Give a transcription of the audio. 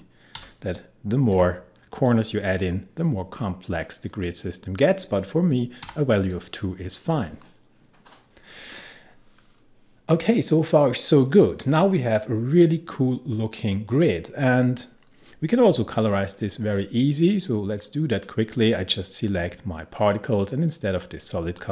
that the more corners you add in, the more complex the grid system gets, but for me, a value of 2 is fine. Okay, so far so good. Now we have a really cool looking grid, and we can also colorize this very easy. So let's do that quickly. I just select my particles, and instead of this solid color,